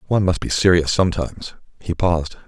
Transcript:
One must be serious sometimes. He paused.